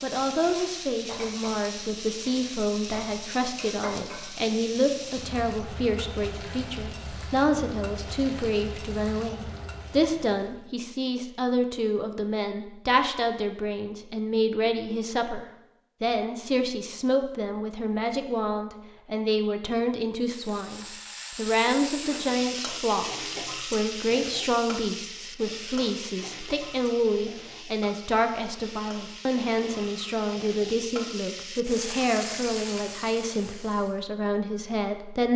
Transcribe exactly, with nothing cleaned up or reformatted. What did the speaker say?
But although his face was marred with the sea foam that had crusted on it, and he looked a terrible, fierce, great creature, Nausicaa was too brave to run away. This done, he seized other two of the men, dashed out their brains, and made ready his supper. Then Circe smote them with her magic wand, and they were turned into swine. The rams of the giant's flocks were great strong beasts, with fleeces thick and woolly, and as dark as the violet. Unhandsome and strong did Odysseus look, with his hair curling like hyacinth flowers around his head. Then